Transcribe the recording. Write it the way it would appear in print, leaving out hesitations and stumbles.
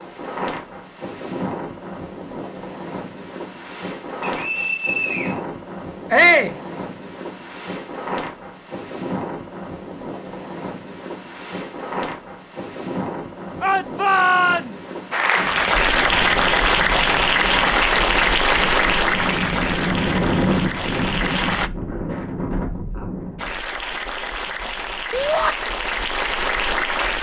Hey! Advance!